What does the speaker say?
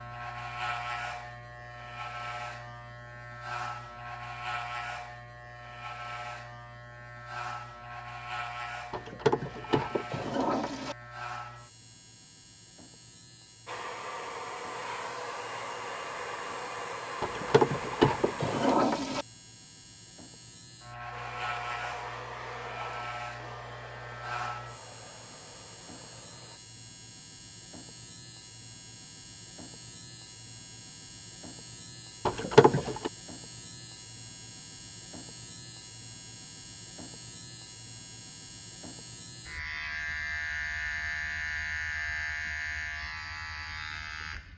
(no speech)